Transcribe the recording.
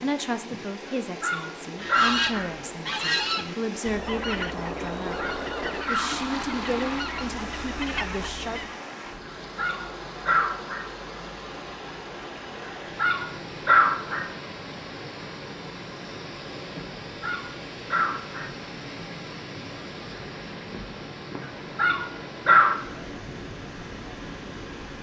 and I trust that both His Excellency and Her Excellency will observe the agreement I have drawn up. Is she to be given into the keeping of this sharp